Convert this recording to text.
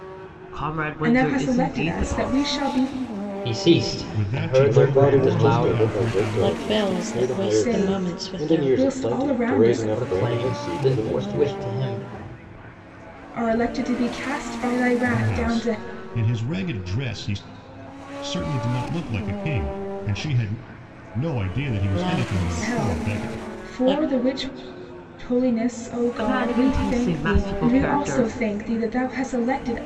Comrade Windsor is indeed us that we shall be. He ceased, and heard their command as loud like bells that waste the moments with them. Whilst all around us the plains, the forced wish to him, are elected to be cast by thy wrath down to... In his ragged dress, he certainly did not look like a king, and she had no idea that he was anything but a beggar. For the which holiness, O God, we thank thee, and we also thank thee that thou hast elected